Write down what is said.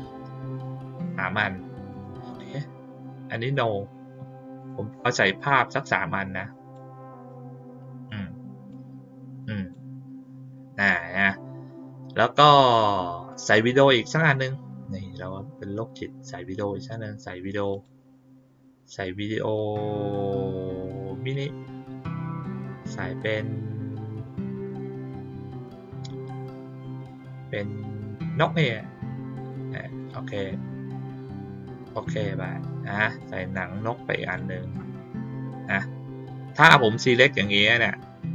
3 อันโอเคอันนี้ no ผมเอาใส่ภาพสัก3 อันนะนะแล้วก็ใส่วิดีโออีกสักอันนึงนี่เราเป็นโรคจิตใส่วิดีโออีกสักอันนึงใส่วิดีโอมินิใส่เป็นนกเนี่ยโอเคไปนะใส่หนังนกไปอีกอันหนึ่งนะถ้าผม select อย่างนี้เนี่ย